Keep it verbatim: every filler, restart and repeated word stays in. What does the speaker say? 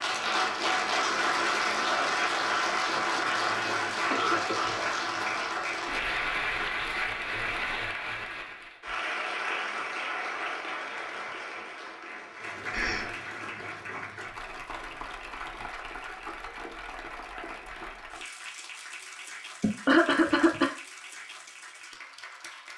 (no speech)